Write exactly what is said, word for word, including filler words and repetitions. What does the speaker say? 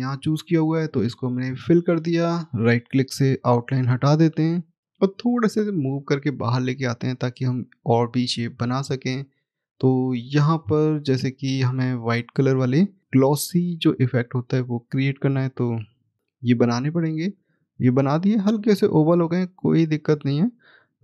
यहाँ चूज़ किया हुआ है तो इसको हमने फिल कर दिया। राइट क्लिक से आउटलाइन हटा देते हैं और थोड़ा से मूव करके बाहर लेके आते हैं ताकि हम और भी शेप बना सकें। तो यहाँ पर जैसे कि हमें वाइट कलर वाले ग्लॉसी जो इफ़ेक्ट होता है वो क्रिएट करना है, तो ये बनाने पड़ेंगे। ये बना दिए, हल्के से ओवल हो गए, कोई दिक्कत नहीं है।